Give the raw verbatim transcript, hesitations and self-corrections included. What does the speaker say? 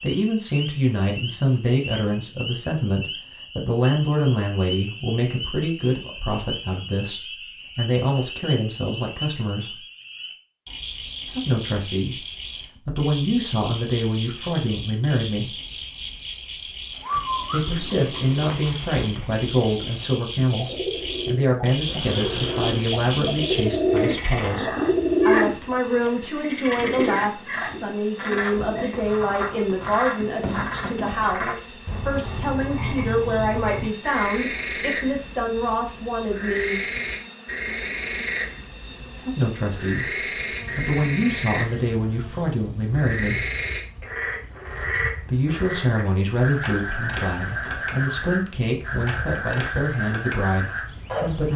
They even seem to unite in some vague utterance of the sentiment that the landlord and landlady will make a pretty good profit out of this, and they almost carry themselves like customers. "Have no trustee, but the one you saw on the day when you fraudulently married me." They persist in not being frightened by the gold and silver camels, and they are banded together to defy the elaborately chased ice puddles. "I left my room to enjoy the last sunny gleam of the daylight in the garden attached to the house, first telling Peter where I might be found if Miss Dunross wanted me." "Have no trustee, but the one you saw on the day when you fraudulently married me." The usual ceremonies rather droop and flag, and the splendid cake, when cut by the fair hand of the bride, has but